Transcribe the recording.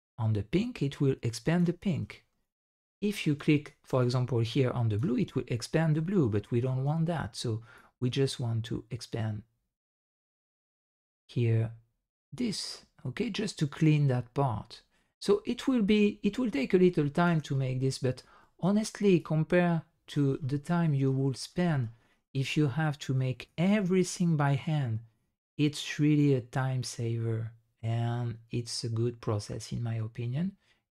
on the pink, it will expand the pink. If you click, for example, here on the blue, it will expand the blue, but we don't want that. So we just want to expand here this, okay, just to clean that part. So it will take a little time to make this, but honestly, compared to the time you will spend if you have to make everything by hand, it's really a time saver, and it's a good process in my opinion.